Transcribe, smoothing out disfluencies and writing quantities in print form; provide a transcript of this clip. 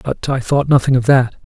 But I thought nothing of that.